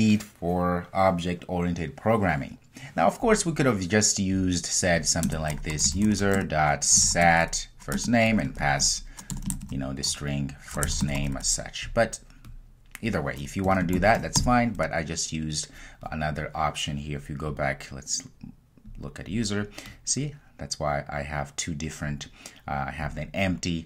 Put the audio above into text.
need for object-oriented programming. Now, of course, we could have just said something like this: user.set first name, and pass, the string first name as such. But either way, if you want to do that, that's fine. But I just used another option here. If you go back, let's look at user. See, that's why I have two different. I have an empty